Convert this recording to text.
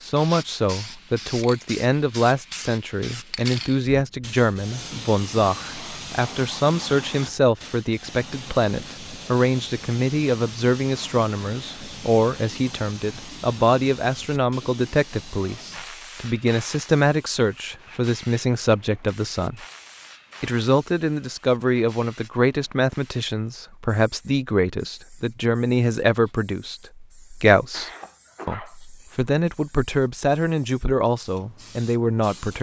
So much so that towards the end of last century an enthusiastic German, von Zach, after some search himself for the expected planet, arranged a committee of observing astronomers, or, as he termed it, a body of astronomical detective police, to begin a systematic search for this missing subject of the sun. It resulted in the discovery of one of the greatest mathematicians, perhaps the greatest, that Germany has ever produced, Gauss. For then it would perturb Saturn and Jupiter also, and they were not perturbed.